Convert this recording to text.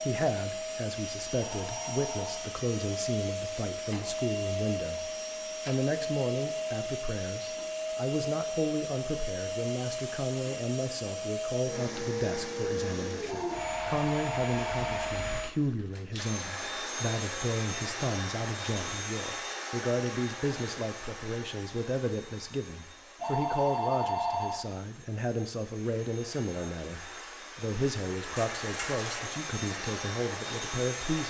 He had, as we suspected, witnessed the closing scene of the fight from the schoolroom window, and the next morning, after prayers, I was not wholly unprepared when Master Conway and myself were called up to the desk for examination. Conway had an accomplishment peculiarly his own, that of throwing his thumbs out of joint at will, regarded these businesslike preparations with evident misgiving, for he called Rogers to his side and had himself arrayed in a similar manner, though his hair was cropped so close that you couldn't have taken hold of it with a pair of tweezers.